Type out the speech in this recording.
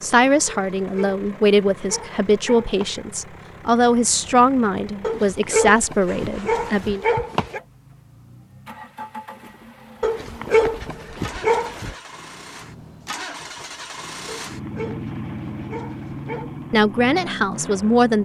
Cyrus Harding alone waited with his habitual patience, although his strong mind was exasperated at being... Now, Granite House was more than